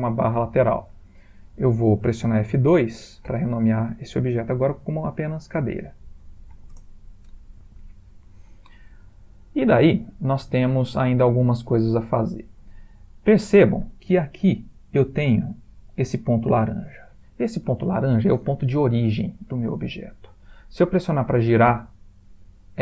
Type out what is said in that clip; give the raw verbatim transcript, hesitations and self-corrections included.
uma barra lateral. Eu vou pressionar F dois para renomear esse objeto agora como apenas cadeira. E daí nós temos ainda algumas coisas a fazer. Percebam que aqui eu tenho esse ponto laranja. Esse ponto laranja é o ponto de origem do meu objeto. Se eu pressionar para girar